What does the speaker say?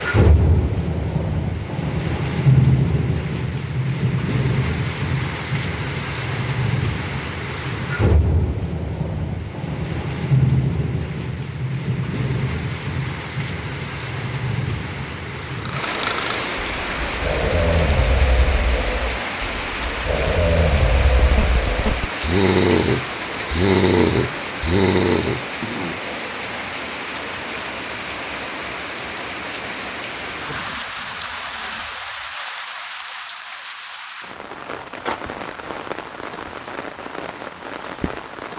(no speech)